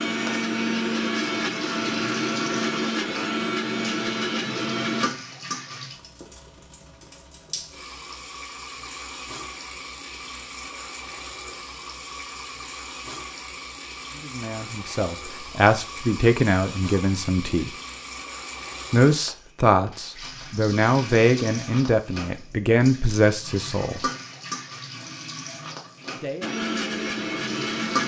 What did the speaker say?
The man himself asked to be taken out and given some tea. Those thoughts, though now vague and indefinite, again possessed his soul.